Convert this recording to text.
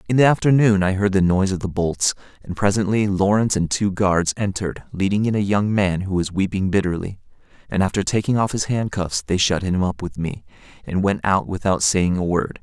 In the afternoon, I heard the noise of the bolts, and presently Lawrence and 2 guards entered, leading in a young man who was weeping bitterly. And after taking off his handcuffs, they shut him up with me, and went out without saying a word.